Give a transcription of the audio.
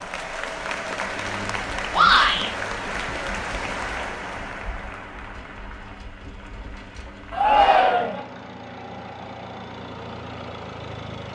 Why?